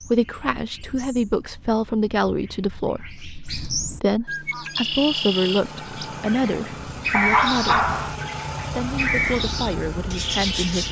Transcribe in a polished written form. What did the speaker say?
With a crash, 2 heavy books fell from the gallery to the floor. Then, as Bolsover looked, another, and yet another, standing before the fire with his hands in his